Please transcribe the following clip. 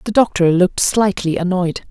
The doctor looked slightly annoyed.